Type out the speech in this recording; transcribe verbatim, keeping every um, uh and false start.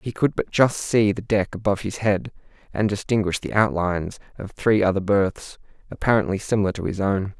He could but just see the deck above his head, and distinguish the outlines of three other berths, apparently similar to his own.